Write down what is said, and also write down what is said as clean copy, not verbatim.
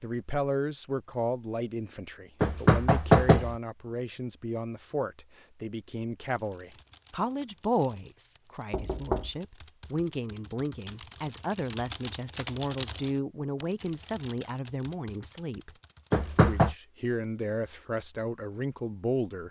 The repellers were called light infantry, but when they carried on operations beyond the fort, they became cavalry. "College boys," cried his lordship, winking and blinking, as other less majestic mortals do when awakened suddenly out of their morning sleep. Which here and there thrust out a wrinkled boulder